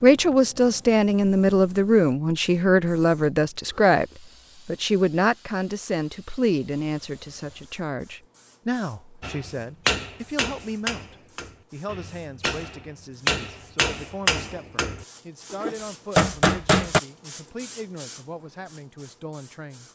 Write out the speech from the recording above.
Rachel was still standing in the middle of the room when she heard her lover thus described, but she would not condescend to plead in answer to such a charge. "Now," she said, "if you'll help me mount." He held his hands braced against his knees so that they formed a step for him. He had started on foot from mid-Shanty in complete ignorance of what was happening to his stolen train.